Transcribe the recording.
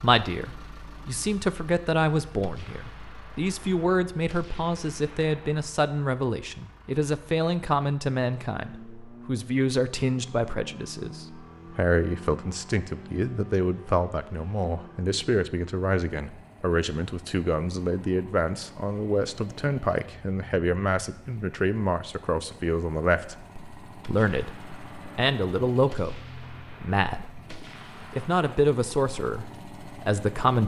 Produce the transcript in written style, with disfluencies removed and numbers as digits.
My dear, you seem to forget that I was born here. These few words made her pause as if they had been a sudden revelation. It is a failing common to mankind, whose views are tinged by prejudices. Harry felt instinctively that they would fall back no more, and his spirits began to rise again. A regiment with 2 guns led the advance on the west of the turnpike, and the heavier mass of infantry marched across the fields on the left. Learned, and a little loco. Mad. If not a bit of a sorcerer, as the common